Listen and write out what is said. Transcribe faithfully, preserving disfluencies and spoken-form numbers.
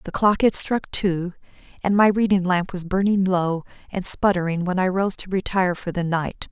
The clock had struck two, and my reading lamp was burning low and sputtering when I rose to retire for the night.